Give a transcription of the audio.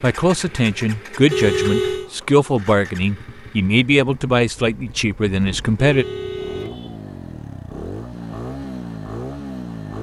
By close attention, good judgment, skillful bargaining, he may be able to buy slightly cheaper than his competitor.